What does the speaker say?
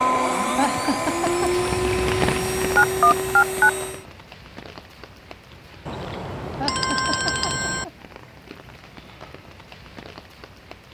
(no speech)